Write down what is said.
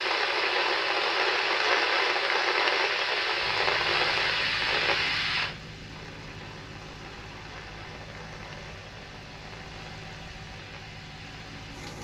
(no speech)